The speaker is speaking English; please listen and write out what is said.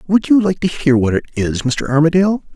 Would you like to hear what it is, Mr. Armadale?